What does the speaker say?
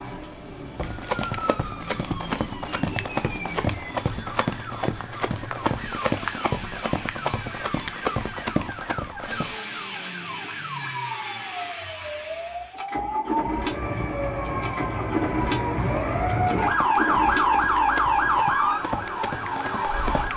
(no speech)